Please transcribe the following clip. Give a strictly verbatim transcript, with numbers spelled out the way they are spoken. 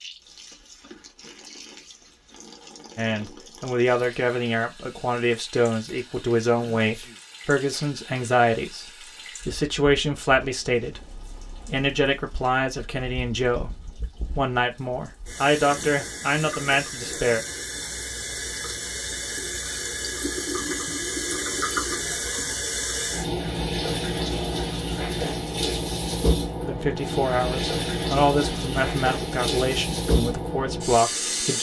And, and with the other gathering up a quantity of stones equal to his own weight, Ferguson's anxieties. The situation flatly stated. Energetic replies of Kennedy and Joe. One night more. Aye, Doctor, I am not the man to despair. But fifty-four hours. Not all this was a mathematical calculation, but with a quartz block